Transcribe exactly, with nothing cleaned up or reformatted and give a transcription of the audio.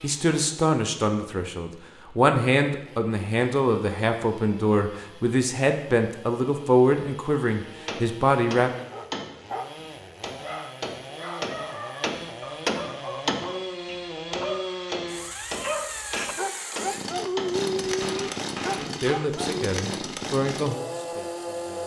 He stood astonished on the threshold, one hand on the handle of the half-open door, with his head bent a little forward and quivering, his body wrapped. Their lips together, for a